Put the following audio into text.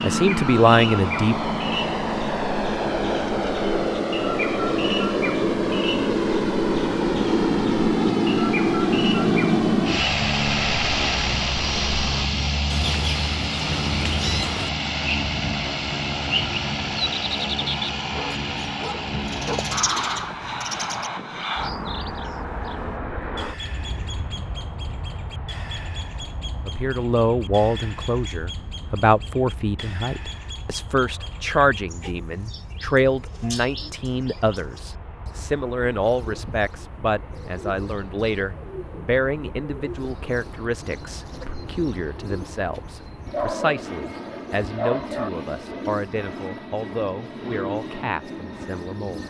I seem to be lying in a deep... appeared a low, walled enclosure, about 4 feet in height. This first charging demon trailed 19 others, similar in all respects, but, as I learned later, bearing individual characteristics peculiar to themselves, precisely as no two of us are identical, although we are all cast in a similar mold.